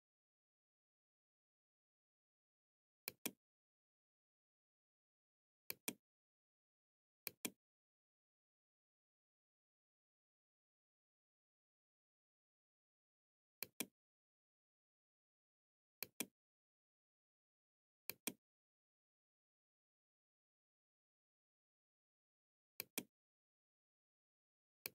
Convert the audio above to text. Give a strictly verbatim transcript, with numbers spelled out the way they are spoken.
(no speech)